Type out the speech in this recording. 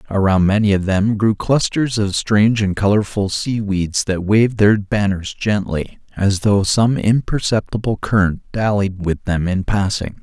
Around many of them grew clusters of strange and colorful seaweeds that waved their banners gently, as though some imperceptible current dallied with them in passing.